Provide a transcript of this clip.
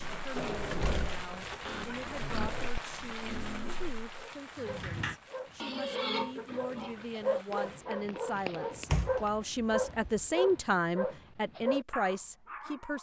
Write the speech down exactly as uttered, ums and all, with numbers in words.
For me, anyhow, Olivia brought her to two conclusions. She must leave Lord Vivian at once and in silence, while she must at the same time, at any price, keep her